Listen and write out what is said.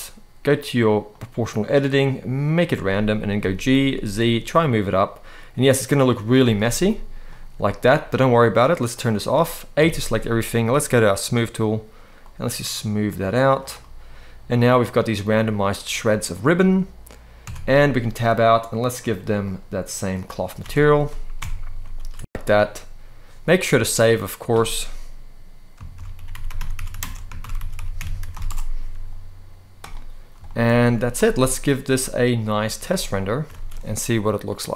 go to your proportional editing, make it random, and then go G, Z, try and move it up. And yes, it's gonna look really messy like that, but don't worry about it. Let's turn this off. A to select everything. Let's go to our smooth tool and let's just smooth that out. And now we've got these randomized shreds of ribbon, and we can tab out and let's give them that same cloth material like that. Make sure to save, of course. And that's it. Let's give this a nice test render and see what it looks like.